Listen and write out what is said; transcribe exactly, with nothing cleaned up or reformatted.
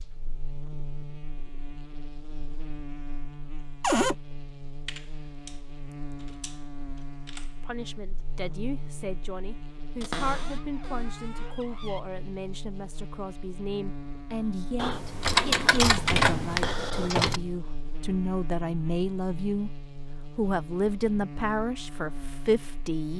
Punishment, did you? Said Johnny, whose heart had been plunged into cold water at the mention of Mister Crosby's name. And yet, it is a delight to love you, to know that I may love you, who have lived in the parish for fifty